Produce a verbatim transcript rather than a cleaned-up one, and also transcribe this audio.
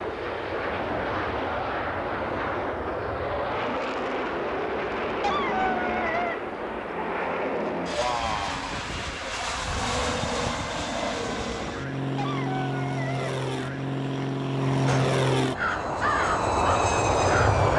(no speech)